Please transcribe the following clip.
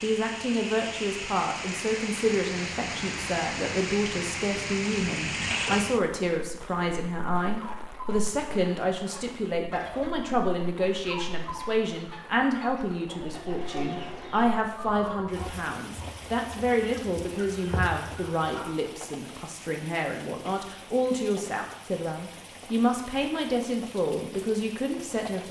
He was acting a virtuous part, and so considerate and affectionate, sir, that the daughter scarcely knew him. I saw a tear of surprise in her eye. For the second, I shall stipulate that for my trouble in negotiation and persuasion, and helping you to this fortune, I have £500. That's very little, because you have the right lips and clustering hair and whatnot, all to yourself, said Ralph. You must pay my debt in full, because you couldn't set her